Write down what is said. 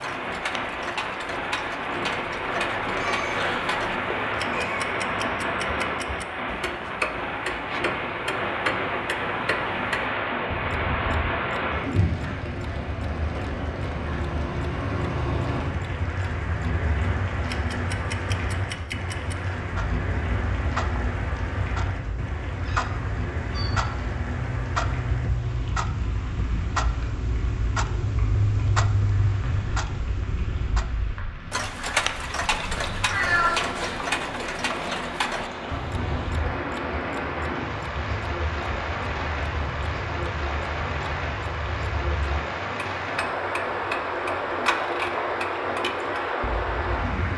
(no speech)